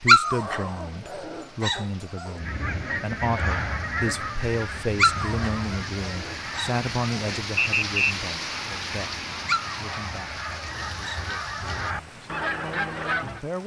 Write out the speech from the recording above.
He stood for a moment, looking into the room, and Otto, his pale face glimmering in the gloom, sat upon the edge of the heavy wooden bench, looking back.